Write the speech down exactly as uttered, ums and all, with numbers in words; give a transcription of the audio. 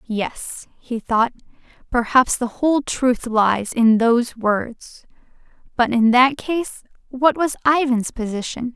Yes, he thought, perhaps the whole truth lies in those words. But in that case, what was Ivan's position?